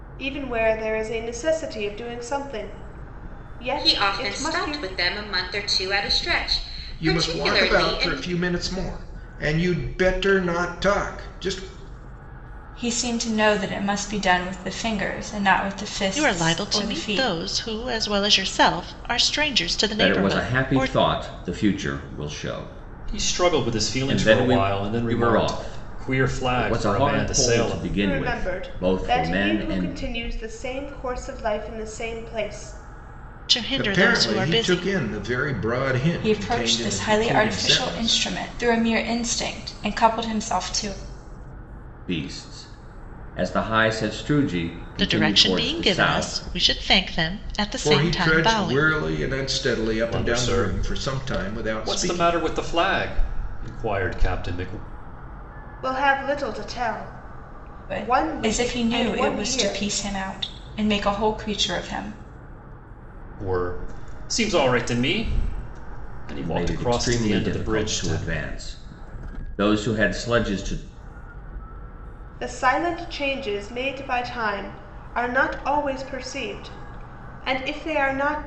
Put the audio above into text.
even where there is a necessity of doing something. Yet he often stopped with them a month or two at a stretch. You must walk about for a few minutes more, and you'd better not talk. Just... He seemed to know that it must be done with the fingers and not with the fists. You are liable to meet those who, as well as yourself, are strangers to the neighborhood. That it was a happy thought, the future will show. He struggled with his feelings for a while, and then remarked, "Queer flag for a man to sail on." He remembered that he who continues the same course of life in the same place. To hinder those who are busy. He took in the very broad hint. He approached this highly artificial instrument through a mere instinct and coupled himself to beasts. As the high sastrugi, the direction being given us, we should thank them at the same time bowing. For he trudged wearily and unsteadily up and down the room for some time without speaking. "What's the matter with the flag?" inquired Captain Mickle. "We'll have little to tell. As if he knew it was to piece him out and make a whole creature of him. Or, seems all right to me." And he walked across to the end of the bridge to advance. Those who had sledges to... The silent changes made by time are not always perceived, and if they are not